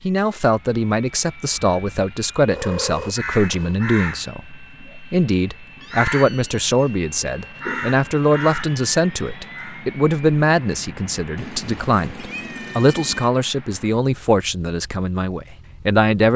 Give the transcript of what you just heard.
He now felt that he might accept the stall without discredit to himself as a clergyman in doing so. Indeed, after what Mr. Sorby had said, and after Lord Lufton's assent to it, it would have been madness, he considered, to decline it. A little scholarship is the only fortune that has come in my way, and I endeavour